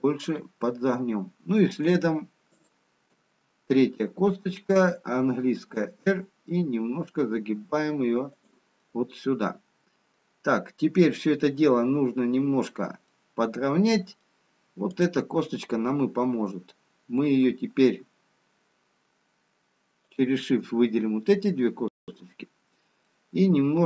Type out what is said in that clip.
больше подзагнем. Ну и следом третья косточка, английская R, и немножко загибаем ее вот сюда. Так, теперь все это дело нужно немножко подровнять. Вот эта косточка нам и поможет. Мы ее теперь через Shift выделим вот эти две косточки и немножко